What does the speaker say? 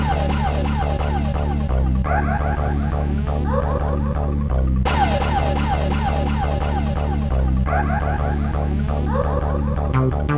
(no speech)